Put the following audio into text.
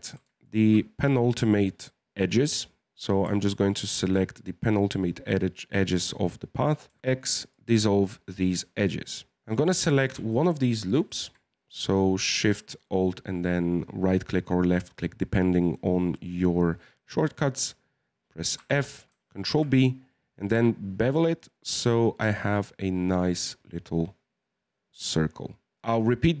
the penultimate edges. So I'm just going to select the penultimate edges of the path, X, dissolve these edges. I'm going to select one of these loops. So Shift, Alt, and then right click or left click, depending on your shortcuts. Press F, Control B, and then bevel it so I have a nice little circle. I'll repeat